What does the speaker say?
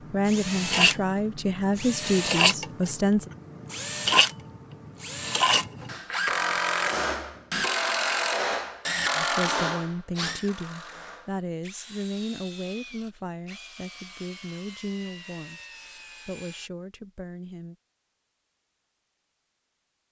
Randall had contrived to have his duties ostensibly was the one thing to do. That is, remain away from a fire that could give no genial warmth, but was sure to burn him